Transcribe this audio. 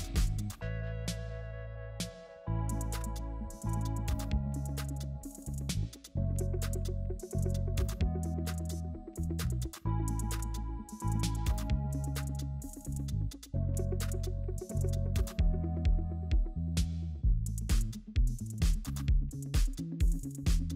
(no speech)